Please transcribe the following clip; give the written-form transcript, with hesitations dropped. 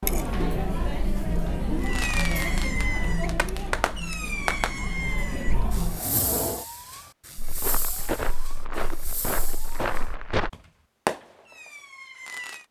(no speech)